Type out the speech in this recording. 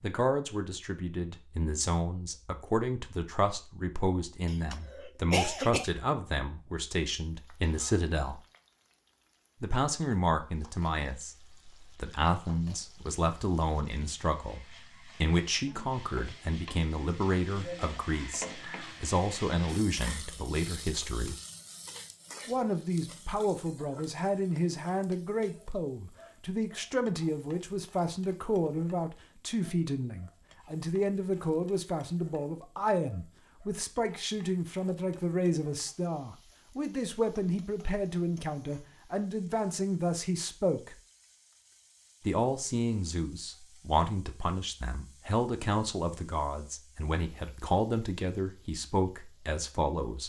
The guards were distributed in the zones according to the trust reposed in them. The most trusted of them were stationed in the citadel. The passing remark in the Timaeus that Athens was left alone in the struggle, in which she conquered and became the liberator of Greece, is also an allusion to the later history. One of these powerful brothers had in his hand a great pole, to the extremity of which was fastened a cord of about 2 feet in length, and to the end of the cord was fastened a ball of iron, with spikes shooting from it like the rays of a star. With this weapon he prepared to encounter, and advancing thus he spoke. The all-seeing Zeus, wanting to punish them, held a council of the gods, and when he had called them together, he spoke as follows.